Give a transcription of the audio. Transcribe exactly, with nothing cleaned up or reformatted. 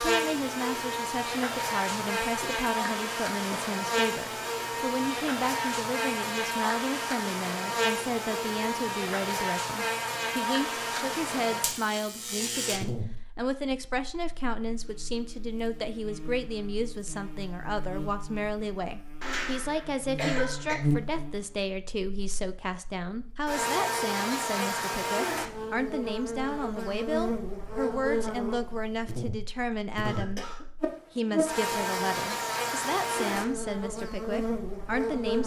Apparently his master's reception of the card had impressed the powder-headed footman in Sam's favor, for when he came back from delivering it he smiled in a friendly manner and said that the answer would be ready directly. He winked, shook his head, smiled, winked again, and with an expression of countenance which seemed to denote that he was greatly amused with something or other, walked merrily away. "He's like as if he was struck for death this day or two, he's so cast down." "How is that, Sam?" said Mister Pickwick. "Aren't the names down on the waybill?" Her words and look were enough to determine Adam. He must give her the letter. "Is that, Sam?" said Mister Pickwick. "Aren't the names